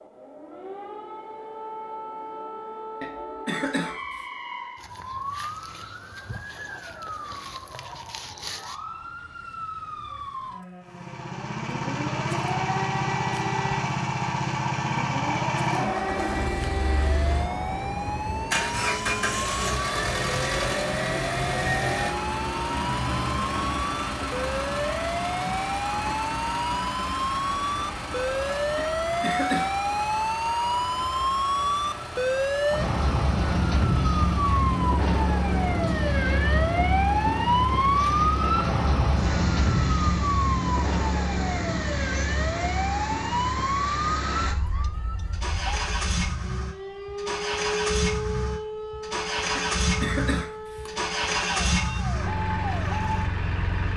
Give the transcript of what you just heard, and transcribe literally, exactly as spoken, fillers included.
(no speech)